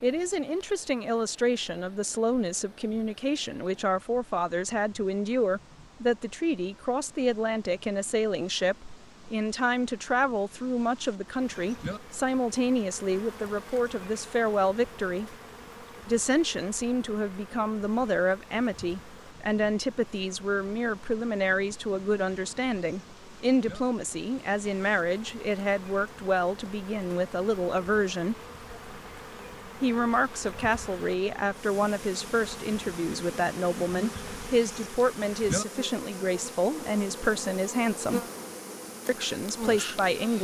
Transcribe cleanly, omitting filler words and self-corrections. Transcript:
It is an interesting illustration of the slowness of communication which our forefathers had to endure, that the treaty crossed the Atlantic in a sailing ship, in time to travel through much of the country, simultaneously with the report of this farewell victory. Dissension seemed to have become the mother of amity, and antipathies were mere preliminaries to a good understanding. In diplomacy, as in marriage, it had worked well to begin with a little aversion. He remarks of Castlereagh after one of his first interviews with that nobleman, "His deportment is sufficiently graceful, and his person is handsome." Restrictions placed by England